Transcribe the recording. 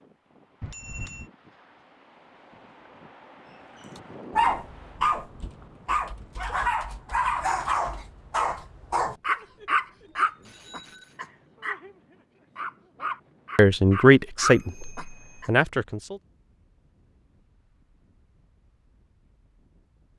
In great excitement, and after consulting